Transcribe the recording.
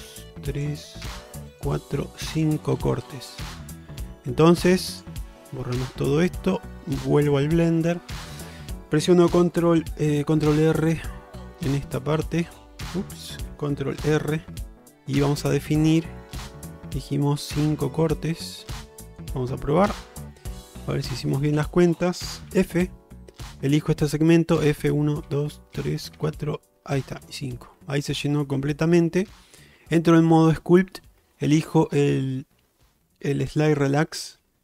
3, 4, 5 cortes. Entonces borramos todo esto, vuelvo al Blender, presiono control R en esta parte, control R, y vamos a definir, dijimos 5 cortes. Vamos a probar, a ver si hicimos bien las cuentas. F, elijo este segmento, F1, 2, 3, 4, ahí está, 5. Ahí se llenó completamente. Entro en modo Sculpt, elijo el Slide Relax